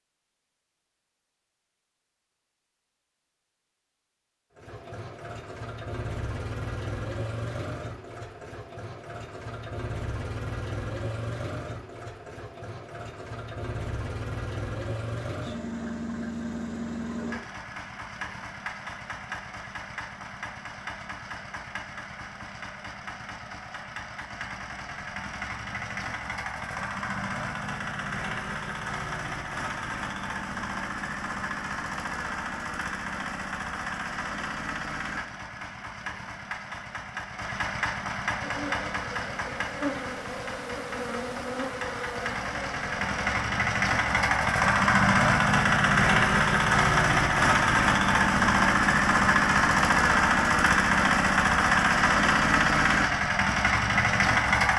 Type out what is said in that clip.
(no speech)